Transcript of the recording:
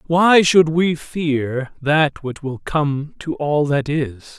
Why should we fear that which will come to all that is?